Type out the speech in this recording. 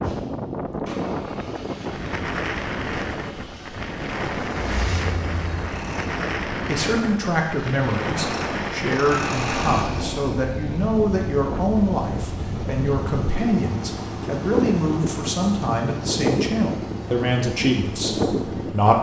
A certain tract of memories shared in common so that you know that your own life and your companions had really moved for some time at the same channel. Other man's achievements, not